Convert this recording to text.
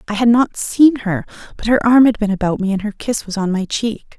I had not seen her, but her arm had been about me and her kiss was on my cheek.